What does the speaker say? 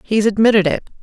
He's admitted it.